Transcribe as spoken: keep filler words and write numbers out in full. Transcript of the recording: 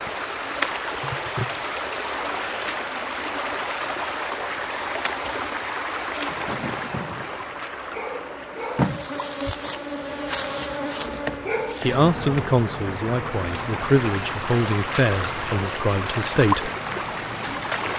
He asked of the consuls likewise the privilege of holding fairs upon his private estate.